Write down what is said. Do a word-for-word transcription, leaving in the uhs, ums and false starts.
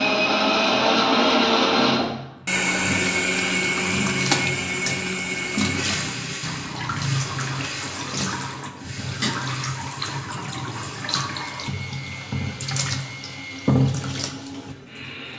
(no speech)